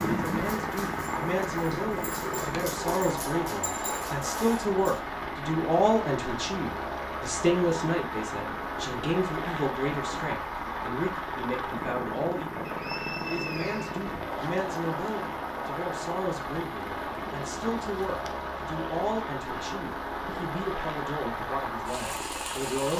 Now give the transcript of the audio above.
commands your ability, to bear sorrows greatly, and still to work, to do all and to achieve. The stainless knight, they said, shall gain from evil greater strength, and with it he may confound all evil. It is a man's duty, a man's nobility, to bear sorrows greatly, and still to work, to do all and to achieve. If he beat upon the door with the bottom of his life, or your own